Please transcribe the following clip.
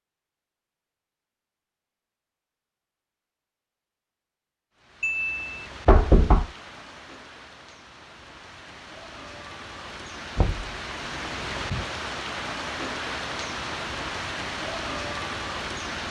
(no speech)